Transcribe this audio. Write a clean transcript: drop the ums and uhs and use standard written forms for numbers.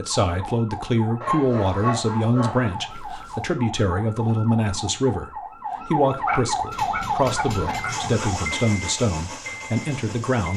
Side flowed the clear, cool waters of Young's Branch, a tributary of the Little Manassas River. He walked briskly, crossed the brook, stepping from stone to stone, and entered the grounds